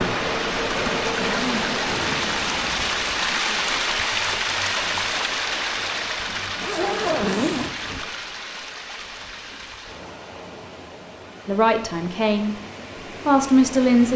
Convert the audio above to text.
The right time came whilst Mr. Lindsay